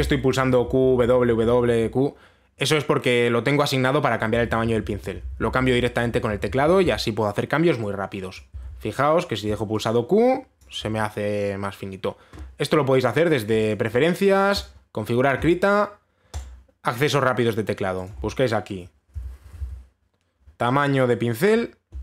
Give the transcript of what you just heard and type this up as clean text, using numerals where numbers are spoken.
Estoy pulsando Q, W, Q. Eso es porque lo tengo asignado para cambiar el tamaño del pincel. Lo cambio directamente con el teclado y así puedo hacer cambios muy rápidos. Fijaos que si dejo pulsado Q, se me hace más finito. Esto lo podéis hacer desde preferencias, configurar Krita, accesos rápidos de teclado. Busquéis aquí. Tamaño de pincel